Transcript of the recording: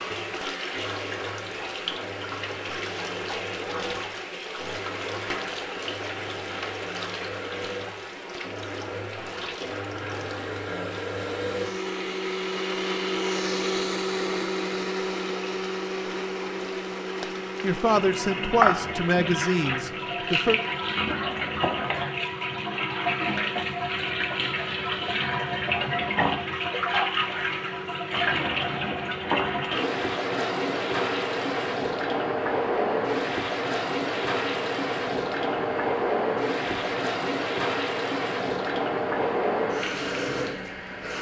Your father sent twice to magazines. The first...